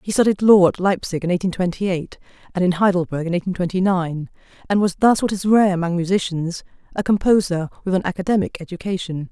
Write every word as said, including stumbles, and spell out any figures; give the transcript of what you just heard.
He studied law at Leipzig in eighteen twenty-eight and in Heidelberg in eighteen twenty-nine, and was thus what is rare among musicians, a composer with an academic education.